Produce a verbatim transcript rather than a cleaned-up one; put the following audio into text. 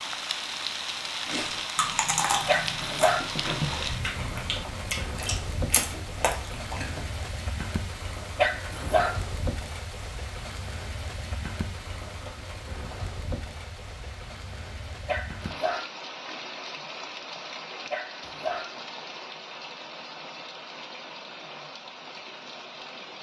(no speech)